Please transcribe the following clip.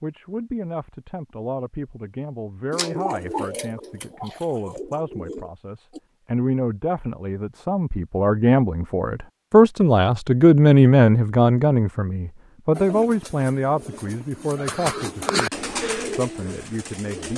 which would be enough to tempt a lot of people to gamble very high for a chance to get control of the plasmoid process, and we know definitely that some people are gambling for it. First and last, a good many men have gone gunning for me, but they've always planned the obsequies before they cost it to shoot, something that you could make